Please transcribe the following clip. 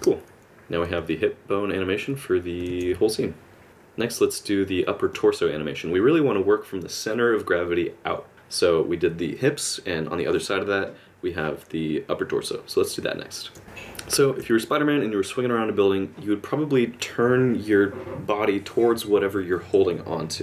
Cool. Now we have the hip bone animation for the whole scene. Next, let's do the upper torso animation. We really want to work from the center of gravity out. So we did the hips, and on the other side of that, we have the upper torso. So let's do that next. So if you were Spider-Man and you were swinging around a building, you would probably turn your body towards whatever you're holding onto.